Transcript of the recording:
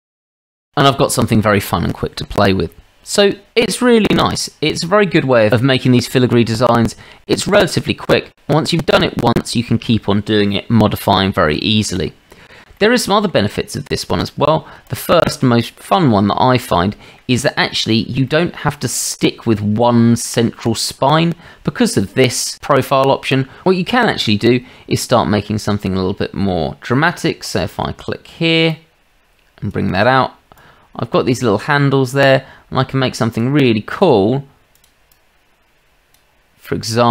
And I've got something very fun and quick to play with. So it's really nice. It's a very good way of making these filigree designs. It's relatively quick. Once you've done it once, you can keep on doing it, modifying very easily. There are some other benefits of this one as well. The first, most fun one that I find is that actually you don't have to stick with one central spine because of this profile option. What you can actually do is start making something a little bit more dramatic. So if I click here and bring that out, I've got these little handles there, and I can make something really cool. For example,